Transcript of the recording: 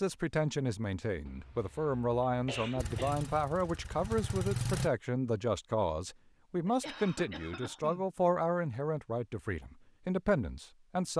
This pretension is maintained with a firm reliance on that divine power which covers with its protection the just cause. We must continue to struggle for our inherent right to freedom, independence, and